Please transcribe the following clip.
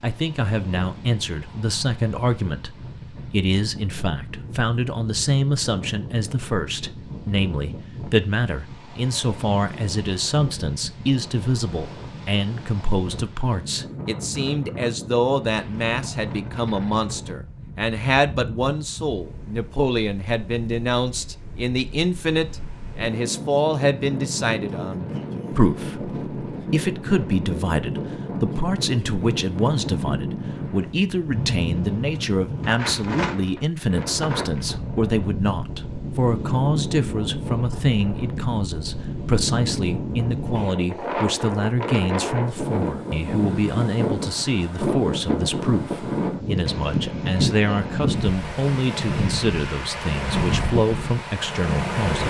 I think I have now answered the second argument. It is, in fact, founded on the same assumption as the first, namely, that matter, insofar as it is substance, is divisible and composed of parts. It seemed as though that mass had become a monster, and had but one soul. Napoleon had been denounced in the infinite, and his fall had been decided on. Proof. If it could be divided, the parts into which it was divided would either retain the nature of absolutely infinite substance, or they would not. For a cause differs from a thing it causes, precisely in the quality which the latter gains from the former, who will be unable to see the force of this proof, inasmuch as they are accustomed only to consider those things which flow from external causes.